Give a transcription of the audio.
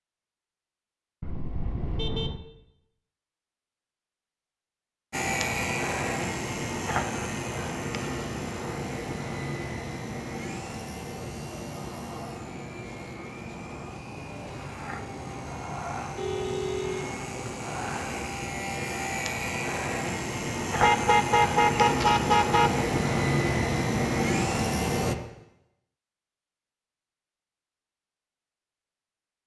(no speech)